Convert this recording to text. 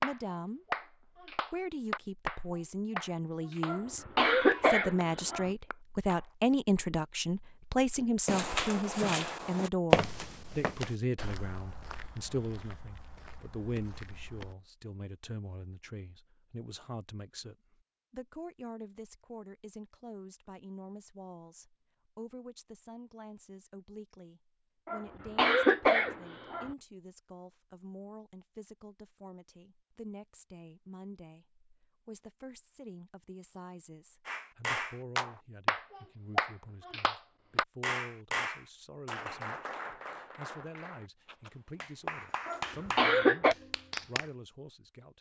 "Madame, where do you keep the poison you generally use?" said the magistrate, without any introduction, placing himself between his wife and the door. Dick put his ear to the ground, and still there was nothing, but the wind, to be sure, still made a turmoil in the trees, and it was hard to make certain. The courtyard of this quarter is enclosed by enormous walls, over which the sun glances obliquely, when it deigns to penetrate into this gulf of moral and physical deformity. The next day, Monday, was the first sitting of the assizes. "And before all," he added, looking ruefully upon his daughters, "before all, to be so sorrowfully besmirched. As for their lives, in complete disorder, some riderless horses galloped